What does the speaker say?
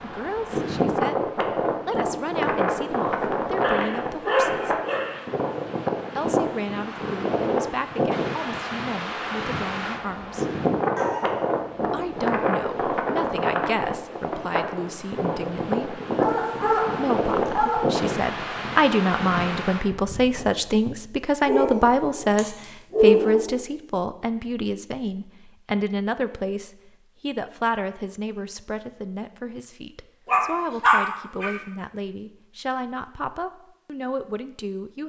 Girls, she said, let us run out and see them off. They're bringing up the horses." Elsie ran out of the room and was back again almost in a moment with the doll in her arms. "I don't know. Nothing, I guess," replied Lucy indignantly. "No, papa," she said, "I do not mind when people say such things, because I know the Bible says, 'Favor is deceitful, and beauty is vain,' and in another place, 'He that flattereth his neighbor spreadeth a net for his feet.' So I will try to keep away from that lady. Shall I not, papa? You know it wouldn't do. You